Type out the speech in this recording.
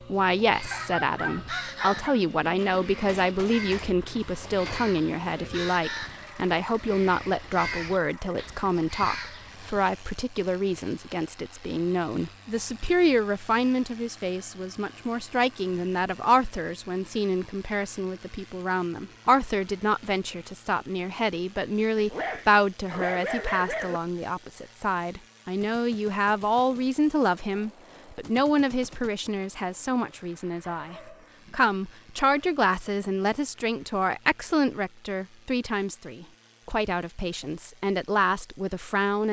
"Why, yes," said Adam. "I'll tell you what I know, because I believe you can keep a still tongue in your head if you like, and I hope you'll not let drop a word till it's common talk, for I've particular reasons against its being known." The superior refinement of his face was much more striking than that of Arthur's when seen in comparison with the people round them. Arthur did not venture to stop near Hetty, but merely bowed to her as he passed along the opposite side. "I know you have all reason to love him, but no one of his parishioners has so much reason as I. Come, charge your glasses, and let us drink to our excellent rector 3 times 3. Quite out of patience, and at last, with a frown